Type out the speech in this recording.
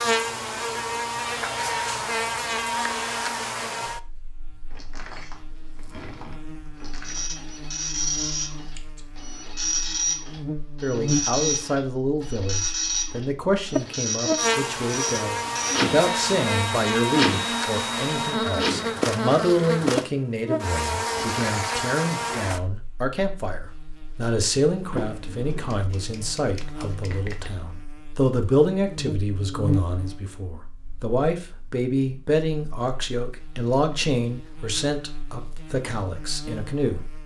Barely outside of the little village, then the question came up which way to go. Without saying by your leave or anything else, the motherly-looking native woman began tearing down our campfire. Not a sailing craft of any kind was in sight of the little town, though the building activity was going on as before. The wife, baby, bedding, ox yoke, and log chain were sent up the Cowlicks in a canoe.